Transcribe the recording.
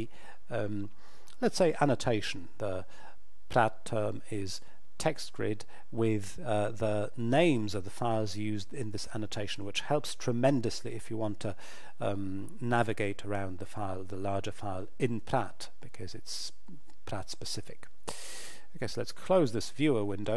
let's say annotation. The Platt term is TextGrid with the names of the files used in this annotation, which helps tremendously if you want to navigate around the file, the larger file in Platt, because it's Platt specific. Okay, so let's close this viewer window.